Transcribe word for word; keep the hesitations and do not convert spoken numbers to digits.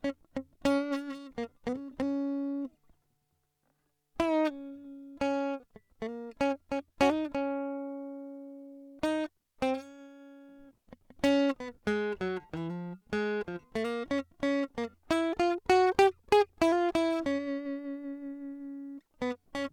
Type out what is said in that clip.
(no speech)